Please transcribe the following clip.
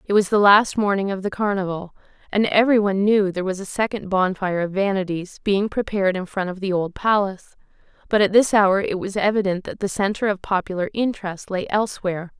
It was the last morning of the carnival, and everyone knew there was a second bonfire of vanities being prepared in front of the old palace. But at this hour it was evident that the center of popular interest lay elsewhere.